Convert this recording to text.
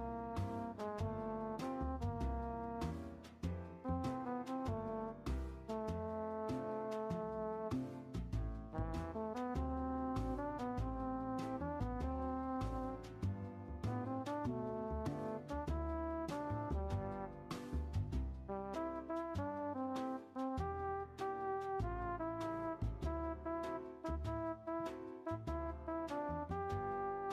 (no speech)